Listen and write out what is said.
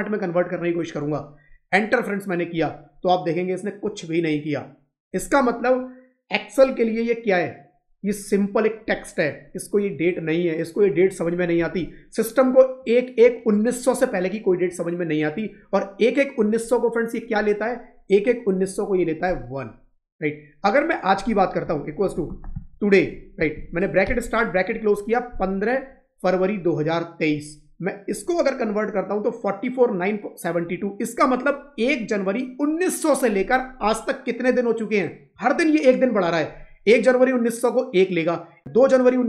में कन्वर्ट करने की कोशिश करूंगा। एंटर फ्रेंड्स मैंने किया तो आप देखेंगे इसने कुछ भी नहीं किया। इसका मतलब एक्सेल के लिए ये क्या है, ये सिंपल एक टेक्स्ट है, इसको ये डेट नहीं है, इसको ये डेट समझ में नहीं आती। सिस्टम को 1/1/1900 से पहले की कोई डेट समझ में नहीं आती। और 1/1/1900 को फ्रेंड्स ये क्या लेता है, 1/1/1900 को ये लेता है 1, राइट। अगर मैं आज की बात करता हूं इक्वल्स टू टुडे, राइट, मैंने ब्रैकेट स्टार्ट ब्रैकेट क्लोज किया 15 फरवरी 2023, मैं इसको अगर कन्वर्ट करता हूं तो 44,972, इसका मतलब 1 जनवरी 1900 से लेकर आज तक कितने दिन हो चुके हैं, हर दिन ये एक दिन बढ़ा रहा है। 1 जनवरी 1900 को 1 लेगा, 2 जनवरी